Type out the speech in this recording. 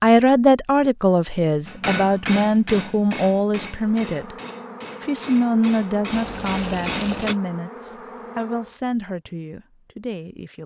I read that article of his about men to whom all is permitted. If Semyonova does not come back in 10 minutes, I will send her to you, today if you